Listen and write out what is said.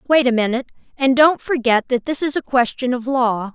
Wait a minute, and don't forget that this is a question of law.